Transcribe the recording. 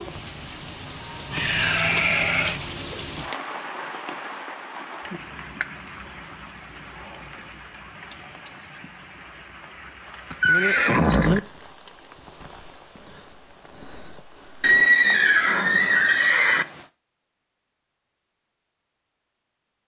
(no speech)